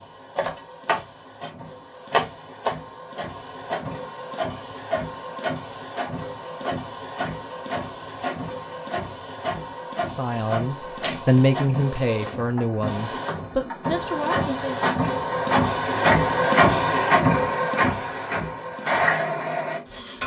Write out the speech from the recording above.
Scion, then making him pay for a new one. But Mr. Watson says something.